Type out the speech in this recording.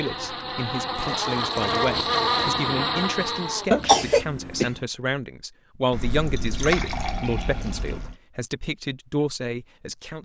village in his Punchlings by the Way, has given an interesting sketch of the Countess and her surroundings, while the younger Disraeli, Lord Beaconsfield, has depicted D'Orsay as Count